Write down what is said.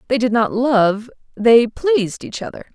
They did not love, they pleased each other.